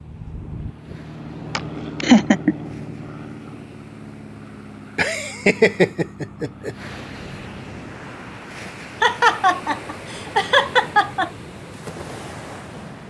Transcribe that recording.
(no speech)